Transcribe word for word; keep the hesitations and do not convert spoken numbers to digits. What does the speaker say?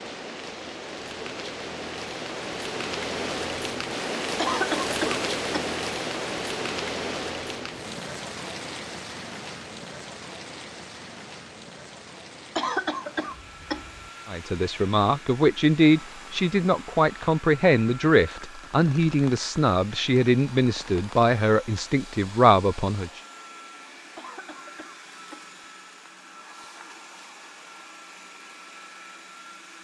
To this remark, of which indeed she did not quite comprehend the drift, unheeding the snub she had administered by her instinctive rub upon her cheek.